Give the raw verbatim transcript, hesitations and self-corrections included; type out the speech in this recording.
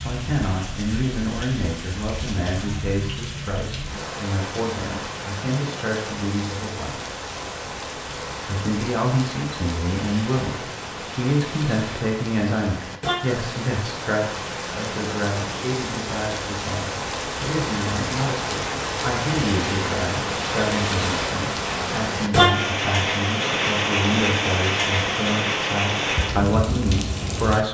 Why cannot, in reason or in nature, love the man who pays his price in my poor hands, and can discharge the duties of a wife? I can be all he seeks in me, and will. He is content to take me as I am. Yes, yes, cried Debray, shading his eyes with his hand. It is me I cannot escape. I hear you, Debray, starting to his feet, casting back the fastenings of the window shutters, and filling his sight. By what means? For I